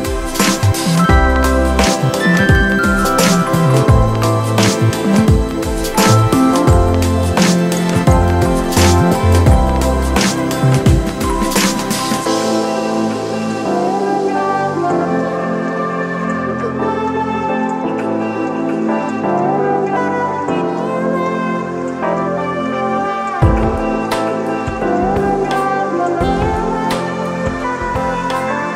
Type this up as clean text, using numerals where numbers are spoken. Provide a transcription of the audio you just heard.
(no speech)